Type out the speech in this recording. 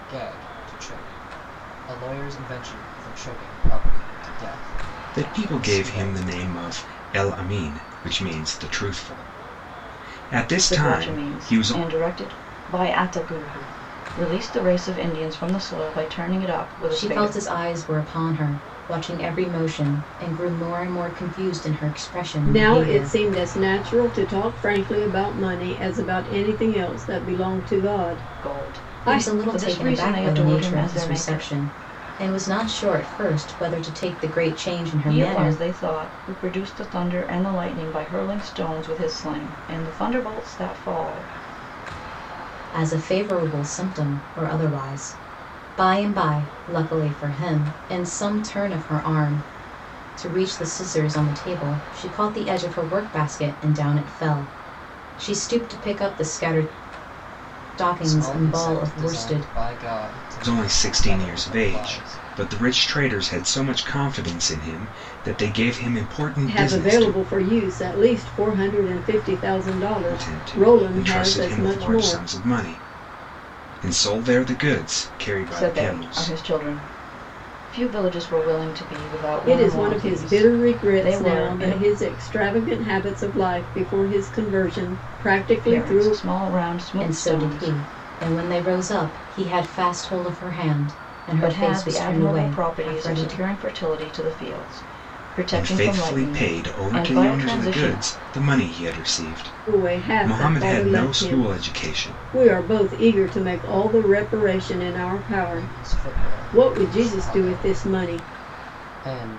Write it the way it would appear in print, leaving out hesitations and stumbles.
Gag to choke. A lawyer's invention for choking property to death. The people gave him the name of El Amin, which means the truthful. At this time, he was and directed by Ataguru, released the race of Indians from the soil by turning it up with a spade. She felt his eyes were upon her, watching every motion, and grew more and more confused in her expression. Now it seemed as natural to talk frankly about money as about anything else that belonged to God. Gold. He was a little taken aback by the nature of his reception, and was not sure at first whether to take the great change in her manner. As they thought, who produced the thunder and the lightning by hurling stones with his sling, and the thunderbolts that fall, as a favorable symptom or otherwise. By and by, luckily for him, in some turn of her arm to reach the scissors on the table, she caught the edge of her work basket, and down it fell. She stooped to pick up the scattered stockings and ball of worsted. He was only 16 years of age, but the rich traders had so much confidence in him that they gave him important business. Has available for use at least $450,000. Roland has as much more. Large sums of money, and sold there the goods carried by the camels. Are his children. Few villages were willing to be without one. It is one of his bitter regrets now that his extravagant habits of life before his conversion practically threw a small round smooth. And so did he. And when they rose up, he had fast hold of her hand, and her face was turned away. Properties of securing fertility to the fields, protection from lightning, and faithfully paid over to the owners of the goods the money he had received. Muhammad had no school education. We are both eager to make all the reparation in our power. What would Jesus do with this money? And